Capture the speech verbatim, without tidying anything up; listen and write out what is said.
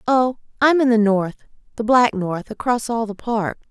Oh, I'm in the north, the Black North, across all the park.